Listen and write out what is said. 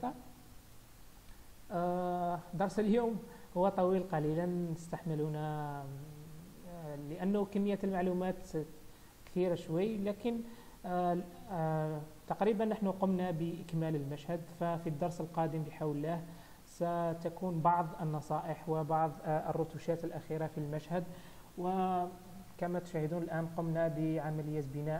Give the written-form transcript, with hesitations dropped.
طيب درس اليوم هو طويل قليلا، استحملونا لأنه كمية المعلومات كثيرة شوي، لكن تقريبا نحن قمنا بإكمال المشهد. ففي الدرس القادم بحول الله ستكون بعض النصائح وبعض الرتوشات الأخيرة في المشهد، وكما تشاهدون الآن قمنا بعملية بناء